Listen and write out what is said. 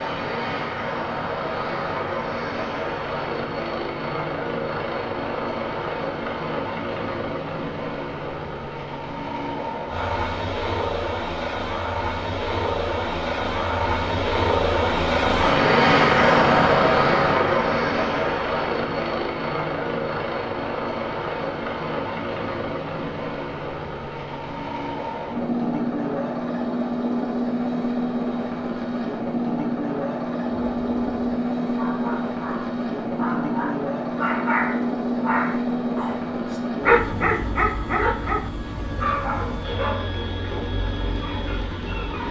(no speech)